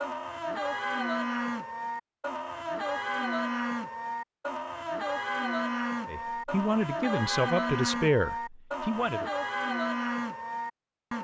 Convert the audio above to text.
He wanted to give himself up to despair. He wanted to